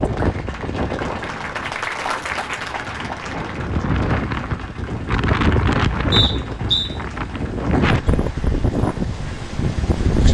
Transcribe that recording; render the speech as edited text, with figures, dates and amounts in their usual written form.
(no speech)